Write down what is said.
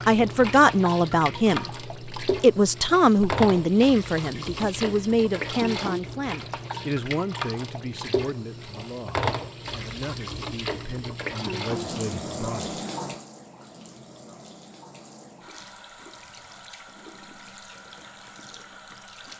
I had forgotten all about him. It was Tom who coined the name for him because he was made of canton flannel. It is one thing to be subordinate to the law, and another to be dependent on the legislative body.